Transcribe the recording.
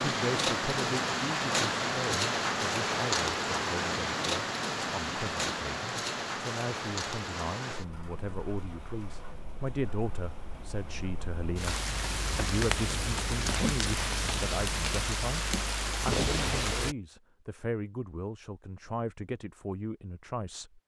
makes it probably easy to know that this highway was dedicated on the present occasion. So now for your 29s in whatever order you please. My dear daughter, said she to Helena, have you at this instant any wish that I can gratify? And when you please, the fairy Goodwill shall contrive to get it for you in a trice.